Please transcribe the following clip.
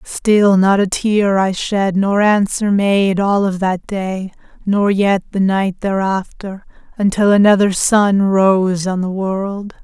Still not a tear I shed, nor answer made all of that day, nor yet the night thereafter, until another sun rose on the world.